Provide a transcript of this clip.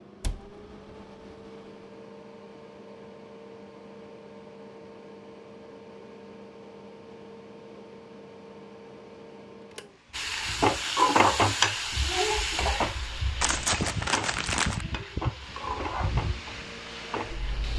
(no speech)